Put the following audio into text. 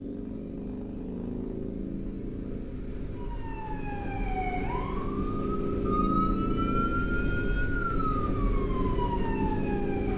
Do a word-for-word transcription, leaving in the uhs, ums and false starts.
(no speech)